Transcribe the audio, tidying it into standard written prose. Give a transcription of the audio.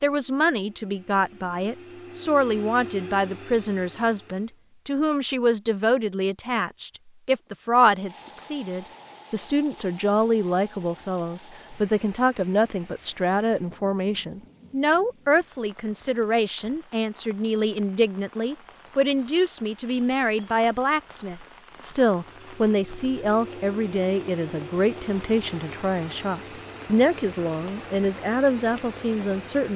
There was money to be got by it, sorely wanted by the prisoner's husband, to whom she was devotedly attached. If the fraud had succeeded— The students are jolly, likable fellows, but they can talk of nothing but strata and formation. "No earthly consideration," answered Neelie indignantly, "would induce me to be married by a blacksmith." Still, when they see elk every day, it is a great temptation to try a shot. His neck is long, and his Adam's apple seems uncertain